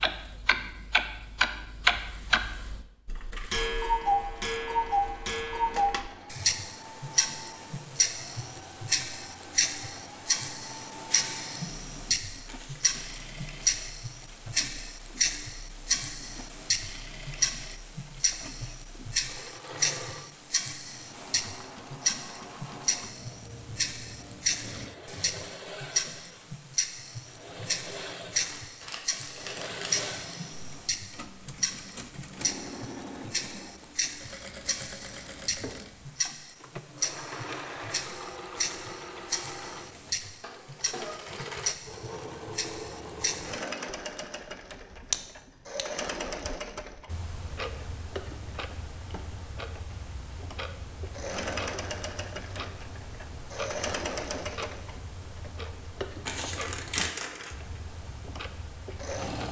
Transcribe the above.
(no speech)